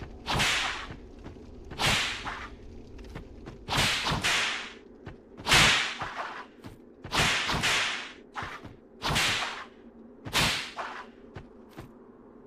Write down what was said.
(no speech)